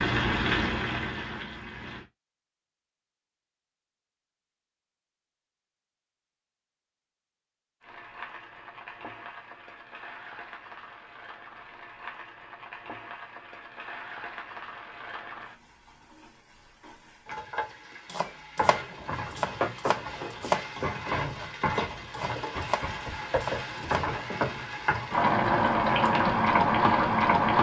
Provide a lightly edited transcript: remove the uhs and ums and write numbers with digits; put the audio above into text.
(no speech)